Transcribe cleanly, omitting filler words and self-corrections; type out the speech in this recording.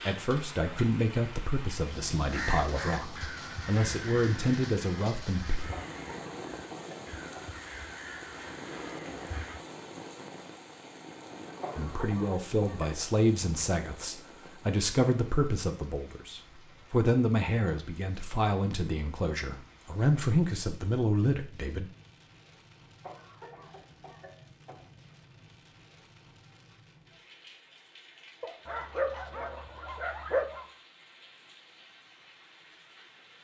At first I couldn't make out the purpose of this mighty pile of rock, unless it were intended as a rough and pretty well filled by slaves and Sagoths. I discovered the purpose of the boulders, for then the Mahars began to file into the enclosure. A Rhamphorhynchus of the Middle Oolitic, David.